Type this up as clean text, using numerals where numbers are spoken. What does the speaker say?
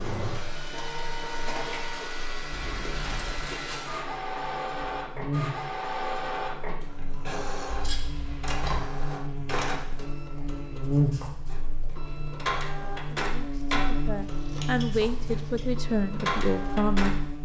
And waited for the return of the old farmer.